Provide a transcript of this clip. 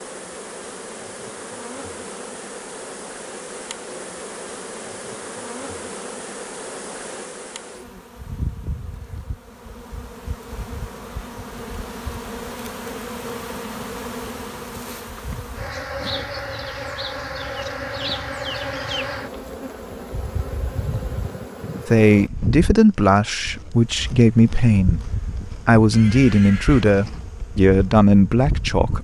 They diffident blush which gave me pain. I was indeed an intruder. You're done in black chalk